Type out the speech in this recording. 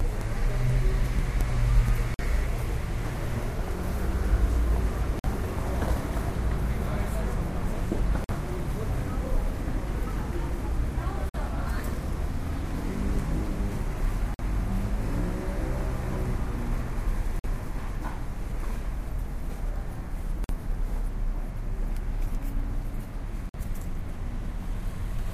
(no speech)